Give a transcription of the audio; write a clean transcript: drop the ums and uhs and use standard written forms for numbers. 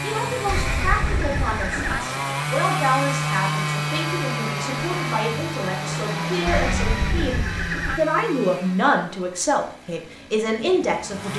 You know the most practical consciousness, well-balanced habits of thinking and being supported by an intellect so clear and so clean that I knew of none to excel it, is an index of the